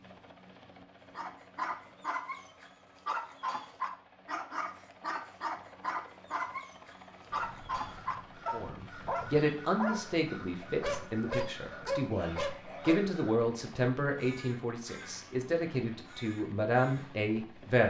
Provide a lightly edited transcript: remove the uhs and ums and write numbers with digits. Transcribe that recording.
Yet it unmistakably fits in the picture. 61. Given to the world September 1846, is dedicated to Madame A. Ver.